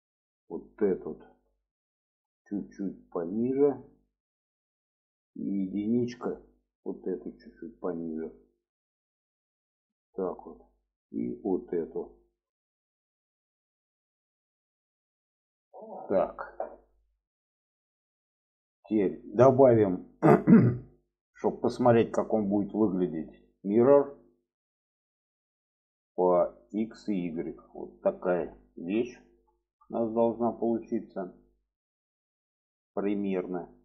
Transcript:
вот этот чуть-чуть пониже. И единичка вот эту чуть-чуть пониже. Так вот. И вот эту. Так. Теперь добавим, чтобы посмотреть, как он будет выглядеть, mirror по x и y. Вот такая вещь у нас должна получиться примерно.